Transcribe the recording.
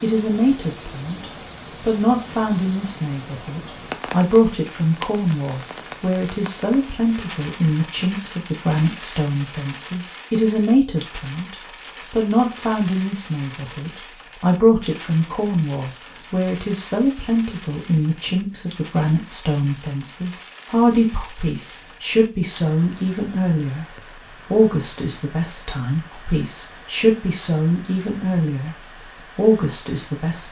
It is a native plant, but not found in this neighbourhood. I brought it from Cornwall, where it is so plentiful in the chinks of the granite stone fences. It is a native plant, but not found in this neighbourhood. I brought it from Cornwall, where it is so plentiful in the chinks of the granite stone fences. Hardy poppies should be sown even earlier. August is the best time. Poppies should be sown even earlier. August is the best